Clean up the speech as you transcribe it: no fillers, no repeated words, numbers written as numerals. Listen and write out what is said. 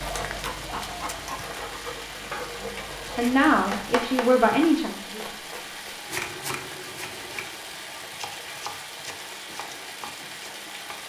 And now, if you were by any chance